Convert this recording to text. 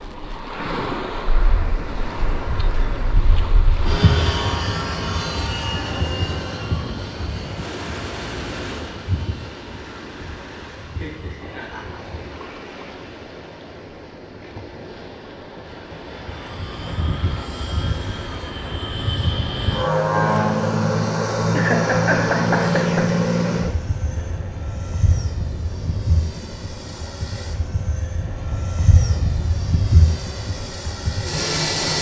(no speech)